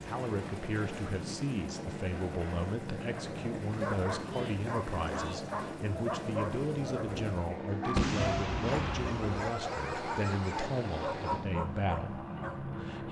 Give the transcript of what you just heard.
Alaric appears to have seized the favorable moment to execute one of those hardy enterprises in which the abilities of a general are displayed with more genuine luster than in the tumult of a day of battle.